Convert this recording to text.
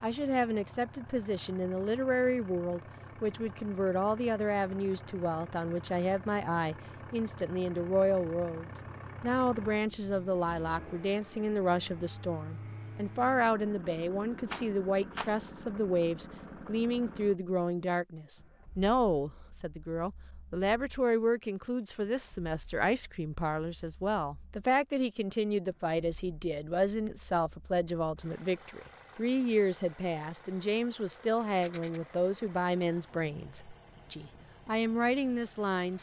I should have an accepted position in the literary world which would convert all the other avenues to wealth on which I have my eye instantly into royal roads. Now the branches of the lilac were dancing in the rush of the storm, and far out in the bay one could see the white crests of the waves gleaming through the growing darkness. "No," said the girl, "the laboratory work includes for this semester ice cream parlors as well." The fact that he continued the fight as he did was in itself a pledge of ultimate victory. 3 years had passed, and James was still haggling with those who buy men's brains. "I am writing this line